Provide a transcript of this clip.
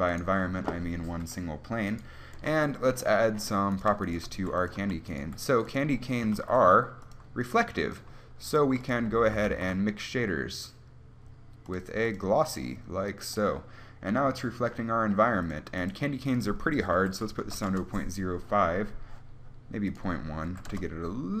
By environment, I mean one single plane. And let's add some properties to our candy cane. So candy canes are reflective. So we can go ahead and mix shaders with a glossy, like so. And now it's reflecting our environment. And candy canes are pretty hard, so let's put this down to a 0.05, maybe 0.1 to get it a